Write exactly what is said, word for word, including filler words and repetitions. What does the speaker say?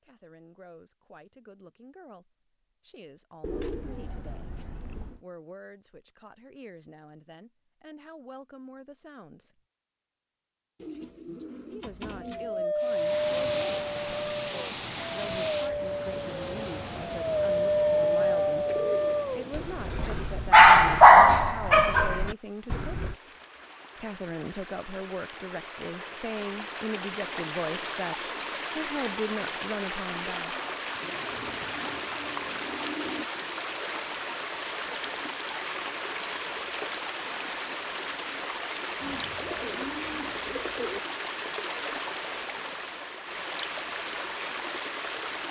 Catherine grows quite a good-looking girl. She is almost pretty today," were words which caught her ears now and then, and how welcome were the sounds! He was not ill-inclined towards though his heart was greatly relieved by such unlooked-for mildness. It was not just at that moment in his power to say anything to the purpose. Catherine took up her work directly, saying, in a dejected voice, that her head did not run upon that.